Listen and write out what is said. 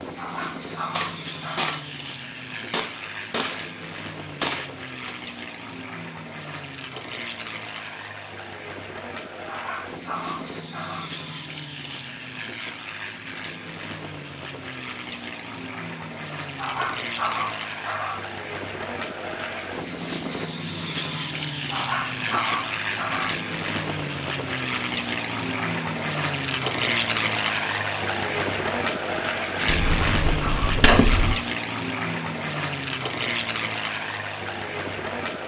(no speech)